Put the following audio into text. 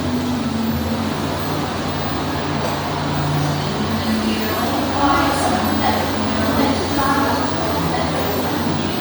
(no speech)